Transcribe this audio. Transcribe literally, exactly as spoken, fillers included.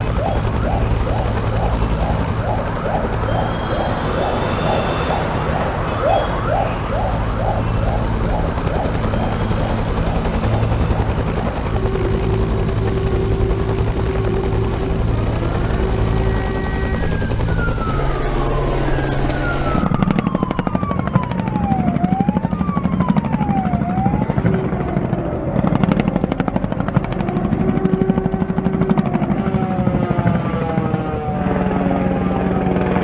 (no speech)